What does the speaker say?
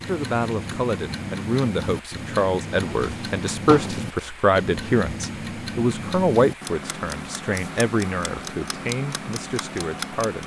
After the Battle of Culloden had ruined the hopes of Charles Edward and dispersed his prescribed adherents, it was Colonel Whitefoot's turn to strain every nerve to obtain Mr. Stewart's pardon.